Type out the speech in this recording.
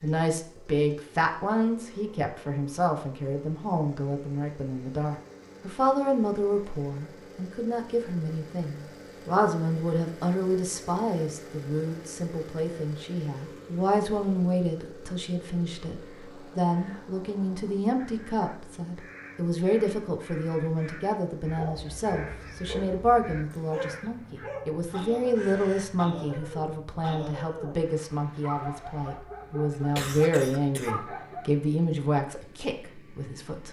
The nice, big, fat ones he kept for himself and carried them home to let them ripen in the dark. Her father and mother were poor and could not give her many things. Rosamond would have utterly despised the rude, simple plaything she had. The wise woman waited till she had finished it. Then, looking into the empty cup, said, It was very difficult for the old woman to gather the bananas herself, so she made a bargain with the largest monkey. It was the very littlest monkey who thought of a plan to help the biggest monkey out of his plight, who was now very angry, gave the image of wax a kick with his foot.